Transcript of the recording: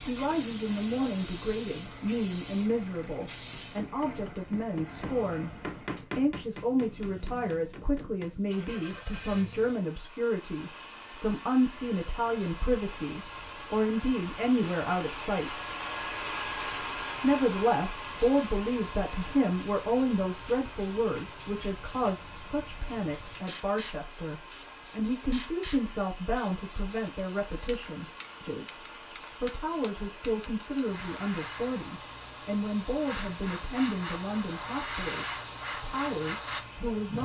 He rises in the morning degraded, mean, and miserable, an object of men's scorn, anxious only to retire as quickly as may be to some German obscurity, some unseen Italian privacy, or indeed anywhere out of sight. Nevertheless, Bold believed that to him were owing those dreadful words which had caused such panic at Barchester, and he conceived himself bound to prevent their repetition, for Towers was still considerably under 40, and when Bold had been attending the London hospitals, Towers, who was not